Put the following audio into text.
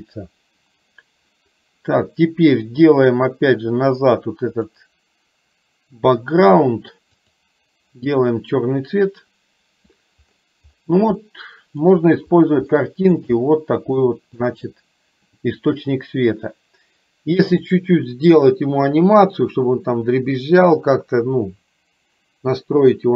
Так, теперь делаем опять же назад вот этот бэкграунд. Делаем черный цвет. Ну вот, можно использовать картинки. Вот такой вот, значит, источник света. Если чуть-чуть сделать ему анимацию, чтобы он там дребезжал, как-то, ну, настроить его